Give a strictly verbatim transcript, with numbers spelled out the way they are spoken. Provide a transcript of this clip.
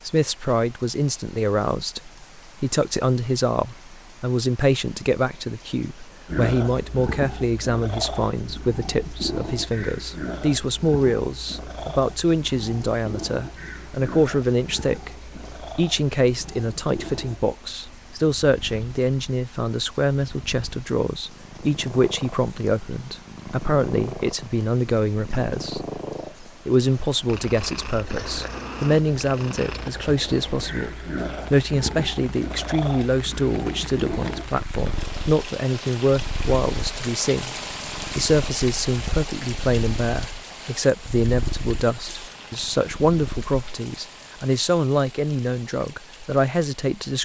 Smith's pride was instantly aroused. He tucked it under his arm, and was impatient to get back to the cube, where he might more carefully examine his finds with the tips of his fingers. These were small reels, about two inches in diameter and a quarter of an inch thick, each encased in a tight-fitting box. Still searching, the engineer found a square metal chest of drawers, each of which he promptly opened. Apparently, it had been undergoing repairs. It was impossible to guess its purpose. The men examined it as closely as possible, noting especially the extremely low stool which stood upon its platform. Not that anything worthwhile was to be seen. The surfaces seemed perfectly plain and bare, except for the inevitable dust. It has such wonderful properties, and is so unlike any known drug, that I hesitate to describe